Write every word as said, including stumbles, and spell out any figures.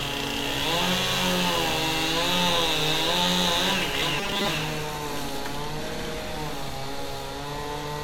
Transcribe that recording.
(no speech)